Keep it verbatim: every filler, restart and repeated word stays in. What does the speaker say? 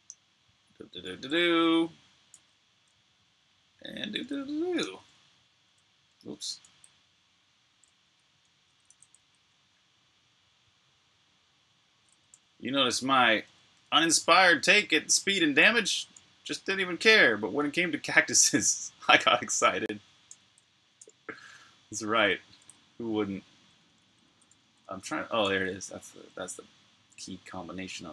Do, do, do, do, do. And do, do, do, do. Oops. You notice my uninspired take at speed and damage, just didn't even care. But when it came to cactuses, I got excited. That's right. Who wouldn't? I'm trying. Oh, there it is. That's the that's the key combination of